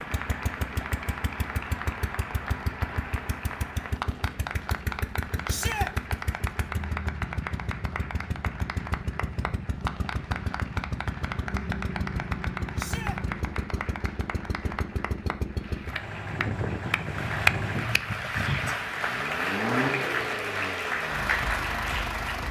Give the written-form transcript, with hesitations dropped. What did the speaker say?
(no speech)